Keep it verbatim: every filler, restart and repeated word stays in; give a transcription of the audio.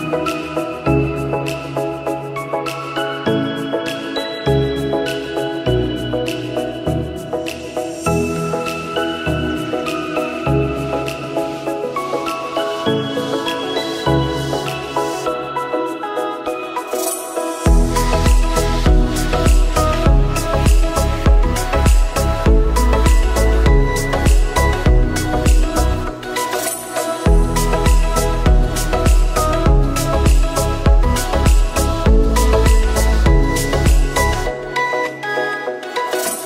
(no speech)